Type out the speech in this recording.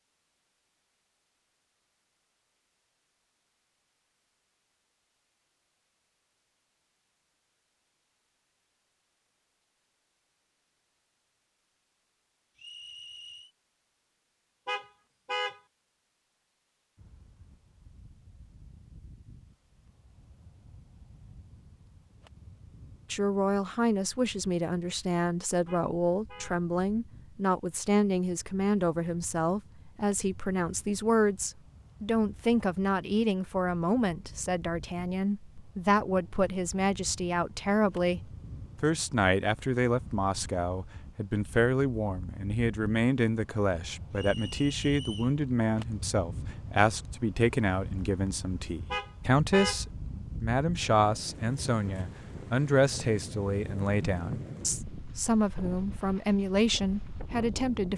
Your Royal Highness wishes me to understand, said Raoul, trembling, notwithstanding his command over himself, as he pronounced these words. Don't think of not eating for a moment, said D'Artagnan. That would put His Majesty out terribly. First night after they left Moscow had been fairly warm, and he had remained in the calèche, but at Métichy the wounded man himself asked to be taken out and given some tea. Countess, Madame Schoss, and Sonia undressed hastily and lay down, some of whom, from emulation, had attempted to